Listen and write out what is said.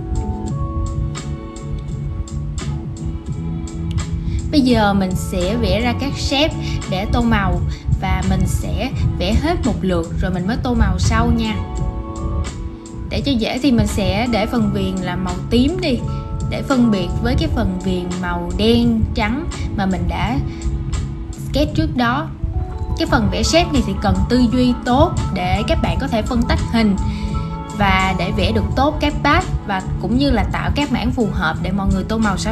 Bây giờ mình sẽ vẽ ra các shape để tô màu, và mình sẽ vẽ hết một lượt rồi mình mới tô màu sau nha. Để cho dễ thì mình sẽ để phần viền là màu tím đi, để phân biệt với cái phần viền màu đen trắng mà mình đã sketch trước đó. Cái phần vẽ shape này thì cần tư duy tốt để các bạn có thể phân tách hình và để vẽ được tốt các path và cũng như là tạo các mảng phù hợp để mọi người tô màu sao